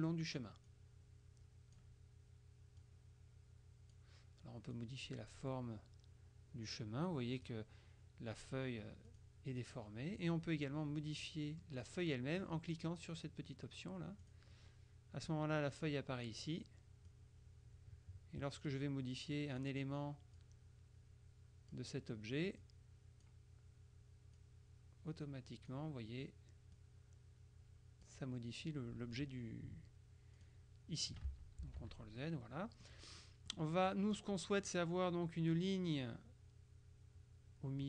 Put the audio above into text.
long du chemin. Alors on peut modifier la forme du chemin. Vous voyez que la feuille est déformée. Et on peut également modifier la feuille elle-même en cliquant sur cette petite option là. À ce moment-là, la feuille apparaît ici. Et lorsque je vais modifier un élément de cet objet, automatiquement, vous voyez, ça modifie l'objet ici. Donc, CTRL Z, voilà. Nous, ce qu'on souhaite, c'est avoir donc une ligne au milieu